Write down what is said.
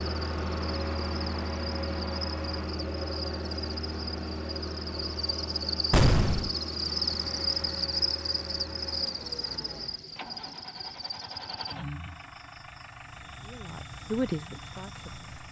Realize who it is that strikes at us.